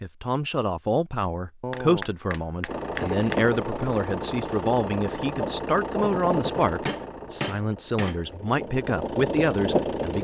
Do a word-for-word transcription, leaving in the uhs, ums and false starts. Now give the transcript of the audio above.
If Tom shut off all power, coasted for a moment, and then ere the propeller had ceased revolving, if he could start the motor on the spark, silent cylinders might pick up with the others and begin